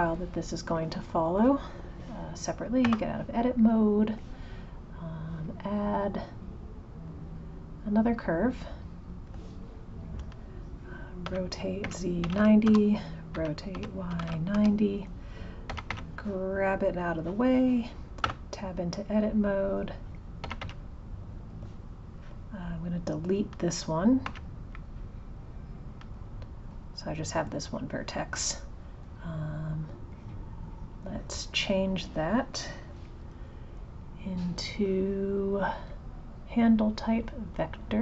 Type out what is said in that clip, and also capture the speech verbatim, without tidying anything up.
file that this is going to follow uh, separately. Get out of edit mode, um, add another curve, uh, rotate Z ninety, rotate Y ninety, grab it out of the way, tab into edit mode. Uh, I'm going to delete this one. So I just have this one vertex. Um, let's change that into handle type vector.